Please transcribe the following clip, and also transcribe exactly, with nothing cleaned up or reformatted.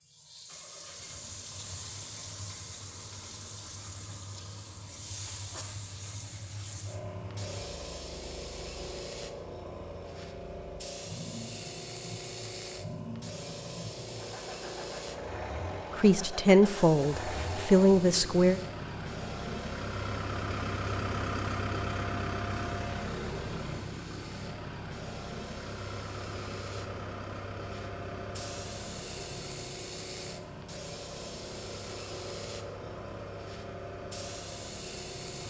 Creased tenfold, filling the square.